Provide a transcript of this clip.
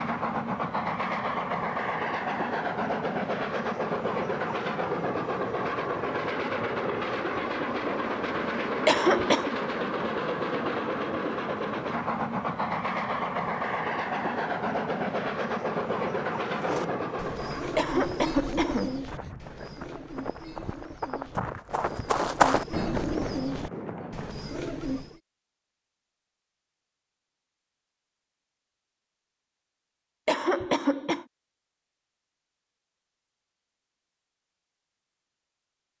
(no speech)